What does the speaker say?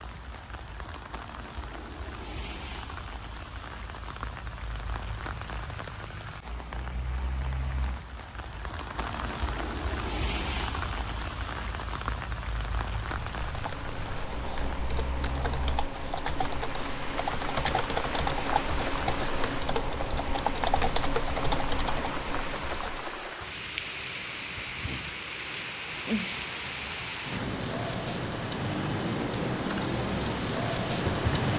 (no speech)